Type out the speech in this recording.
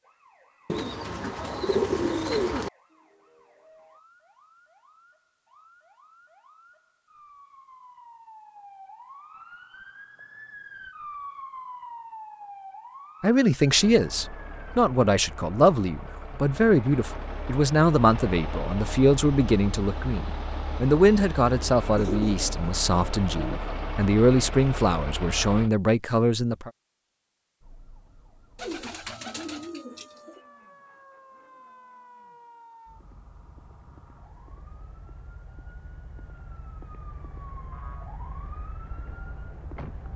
I really think she is. Not what I should call lovely, but very beautiful. It was now the month of April, and the fields were beginning to look green, when the wind had got itself out of the east and was soft and dewy, and the early spring flowers were showing their bright colors in the park.